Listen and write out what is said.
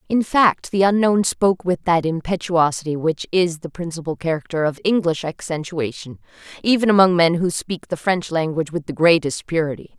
In fact, the unknown spoke with that impetuosity which is the principal character of English accentuation, even among men who speak the French language with the greatest purity.